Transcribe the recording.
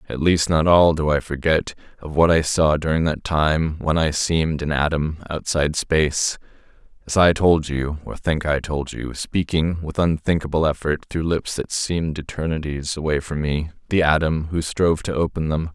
At least not all do I forget of what I saw during that time when I seemed an atom outside space. As I told you, or think I told you, speaking with unthinkable effort through lips that seemed eternities away from me, the atom who strove to open them,